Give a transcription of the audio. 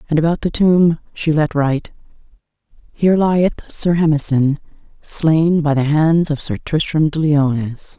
And about the tomb she let write, Here lieth Sir Hemison, slain by the hands of Sir Tristram de Liones.